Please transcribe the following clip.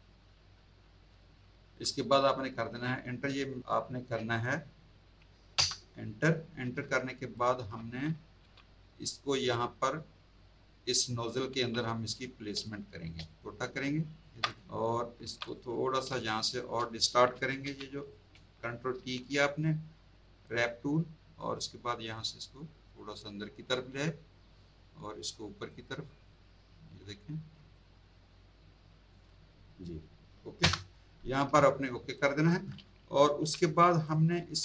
इसके बाद आपने कर देना है एंटर। ये आपने करना है एंटर करने के बाद हमने इसको यहाँ पर इस नोज़ल के अंदर हम इसकी प्लेसमेंट करेंगे, छोटा करेंगे और इसको थोड़ा सा यहाँ से और डिस्टार्ट करेंगे। ये जो कंट्रोल T किया आपने रैप टूल, और इसके बाद यहाँ से इसको थोड़ा सा अंदर की तरफ ले आए और इसको ऊपर की तरफ, ये देखें जी। ओके, यहाँ पर अपने ओके कर देना है। और उसके बाद हमने इस